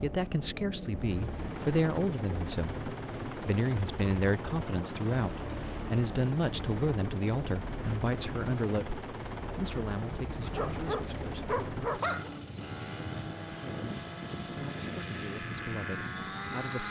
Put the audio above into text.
yet that can scarcely be, for they are older than himself. Veneering has been in their confidence throughout, and has done much to lure them to the altar, and bites her underlip. Mr. Lamel takes his chin to his whiskers and is not seeking to win his beloved out of the